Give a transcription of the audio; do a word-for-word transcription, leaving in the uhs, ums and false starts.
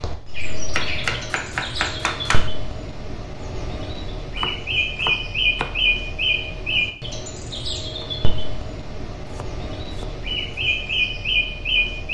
(no speech)